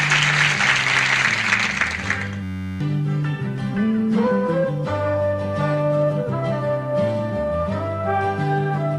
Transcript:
(no speech)